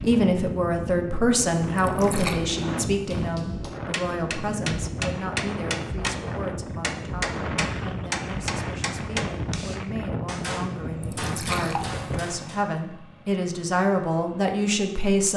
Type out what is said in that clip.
Even if it were a third person, how openly she would speak to him. The royal presence would not be there to freeze her words upon the tongue, and that no suspicious feeling would remain long longer in the king's heart. The rest of heaven, it is desirable that you should pay